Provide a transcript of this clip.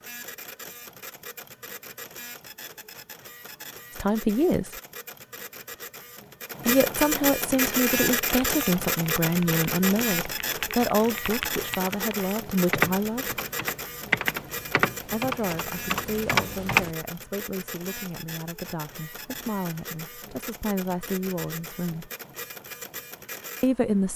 Time for years. And yet somehow it seemed to me that it was better than something brand new and unmade. That old book which Father had loved and which I loved. As I drove, I could see old John Ferrier and sweet Lucy looking at me out of the darkness and smiling at me, just as plain as I see you all in this room. Eva in the